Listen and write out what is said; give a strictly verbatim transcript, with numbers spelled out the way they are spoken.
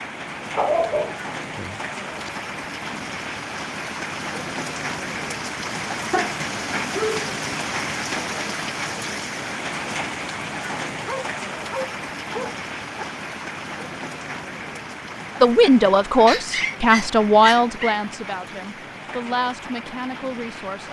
The window, of course. Cast a wild glance about him. The last mechanical resource